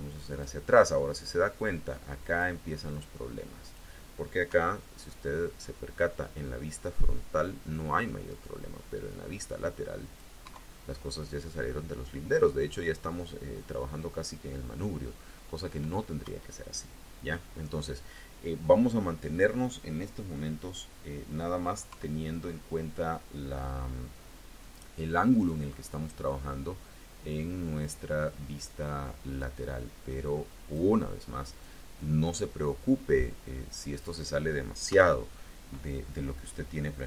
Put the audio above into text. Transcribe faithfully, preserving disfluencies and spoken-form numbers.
Vamos a hacer hacia atrás. Ahora, si se da cuenta, acá empiezan los problemas. Porque acá, si usted se percata, en la vista frontal no hay mayor problema, pero en la vista lateral las cosas ya se salieron de los linderos. De hecho, ya estamos eh, trabajando casi que en el manubrio, cosa que no tendría que ser así, ¿ya? Entonces, eh, vamos a mantenernos en estos momentos eh, nada más teniendo en cuenta la, el ángulo en el que estamos trabajando en nuestra vista lateral. Pero, una vez más, no se preocupe eh, si esto se sale demasiado de, de lo que usted tiene planeado.